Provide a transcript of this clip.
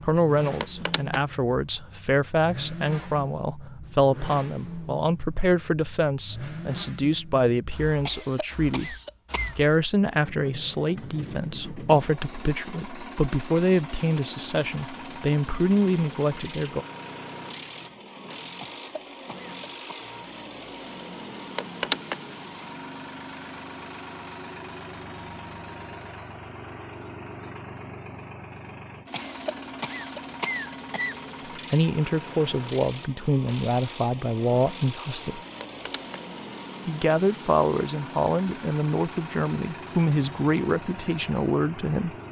Colonel Reynolds, and afterwards Fairfax and Cromwell, fell upon them, while unprepared for defence and seduced by the appearance of a treaty. Garrison, after a slight defence, offered to capitulate, but before they obtained a cessation, they imprudently neglected their goal. Any intercourse of love between them ratified by law and custom. He gathered followers in Holland and the north of Germany, whom his great reputation allured to him.